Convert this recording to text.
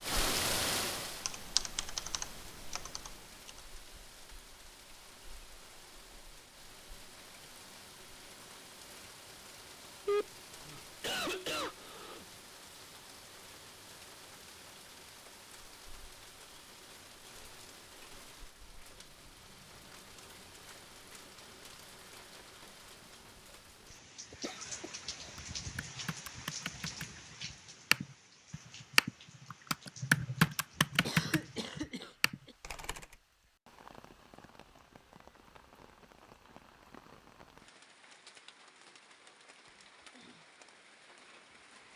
(no speech)